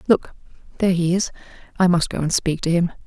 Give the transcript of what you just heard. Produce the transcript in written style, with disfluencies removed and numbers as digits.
Look, there he is. I must go and speak to him.